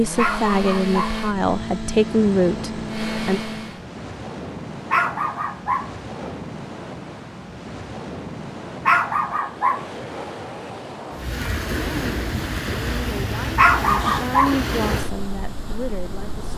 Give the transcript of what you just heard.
piece of faggot in the pile had taken root, and a shiny blossom that glittered like a